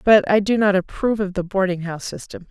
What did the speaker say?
But I do not approve of the boarding house system.